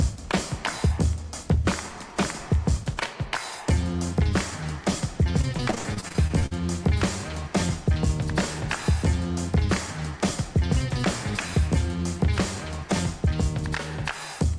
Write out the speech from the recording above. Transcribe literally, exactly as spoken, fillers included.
(no speech)